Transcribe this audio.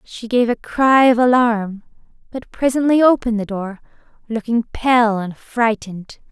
She gave a cry of alarm, but presently opened the door, looking pale and frightened.